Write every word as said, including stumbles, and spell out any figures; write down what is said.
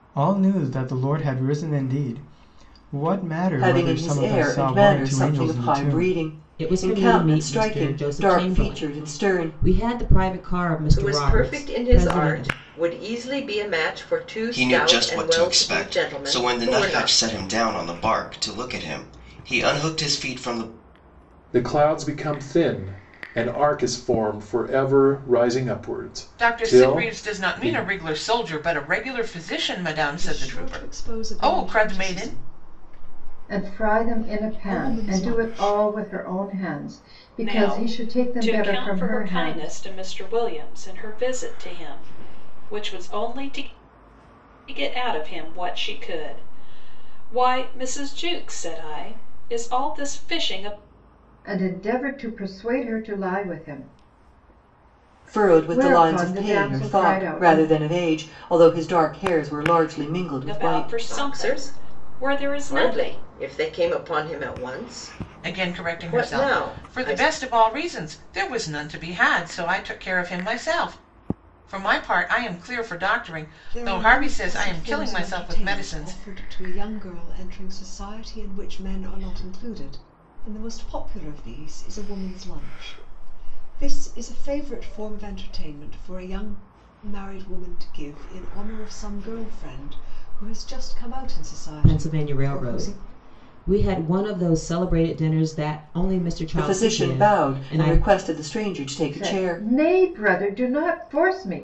All knew that the Lord had risen indeed. What matter having whether in some his air and manner something of high breeding? It was in countenance striking, dark-featured and stern. We had the private car of Mister Roberts, who was perfect in his art, would easily be a match for two he stout knew just what to expect, so when the nuthatch set him down on the bark to look at him, he unhooked his feet from the... The clouds become thin, an arc is formed forever rising upwards. Doctor Sitgreaves does not mean a regular soldier, but a regular physician, madame, said the trooper. Oh, cried the maiden. And fry them in a pan, and do it all with her own hands, because now, he should take them better from her, her kindness to Mister Williams and her visit to him, which was only to get out of him what she could. Why, Missus Jukes, said I, is all this fishing a... And endeavoured to persuade her to lie with him. Furrowed with Whereupon the lines of pain or thought, rather than of age, although his dark hairs were largely mingled with white. For something where there is nothing. If they came upon him at once. Again correcting what herself. Now? For the I best of all reasons, there was none to be had, so I took care of him myself. For my part, I am clear for doctoring, there though Harvey says I am killing myself with medicines. Offered to a young girl entering society in which men are not included, and the most popular of these is a woman's lunch. This is a favourite form of entertainment for a young married woman to give in honour of some girlfriend who has just come out in society. Pennsylvania Railroad. We had one of those celebrated dinners that only Mister Charles. The physician bowed and, and I requested the stranger to take a chair. Nay, brother, do not force me.